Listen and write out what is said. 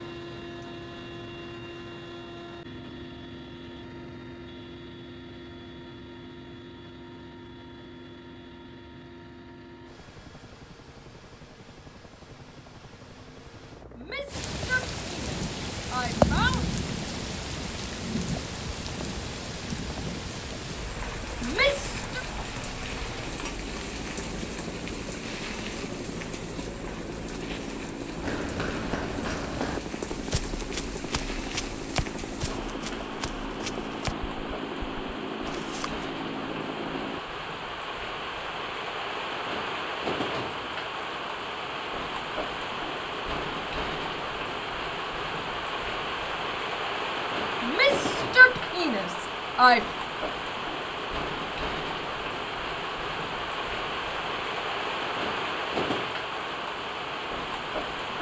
Mr. Peanut, I'm out! Mr. Penis,